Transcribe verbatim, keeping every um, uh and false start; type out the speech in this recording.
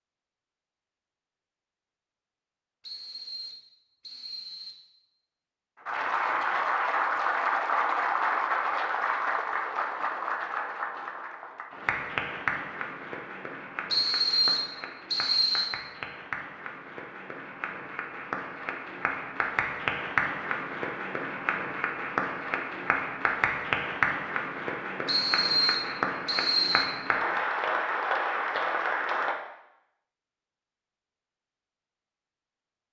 (no speech)